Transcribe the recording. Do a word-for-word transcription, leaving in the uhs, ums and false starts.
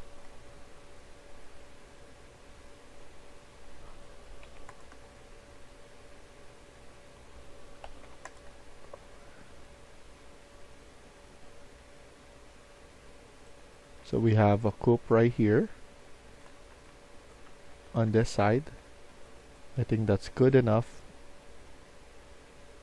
So we have a coop right here on this side. I think that's good enough.